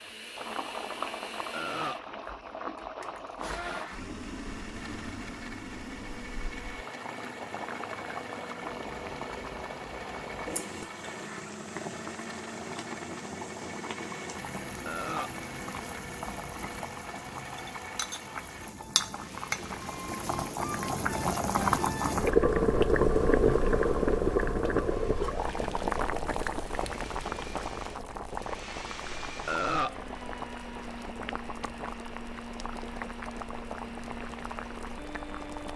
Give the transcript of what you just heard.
(no speech)